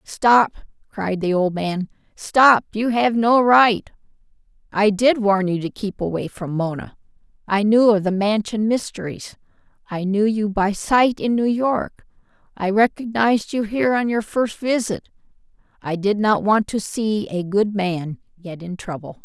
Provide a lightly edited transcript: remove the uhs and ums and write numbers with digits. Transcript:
"Stop!" cried the old man. "Stop! You have no right." "I did warn you to keep away from Mona. I knew of the mansion mysteries. I knew you by sight in New York. I recognized you here on your first visit. I did not want to see a good man get in trouble."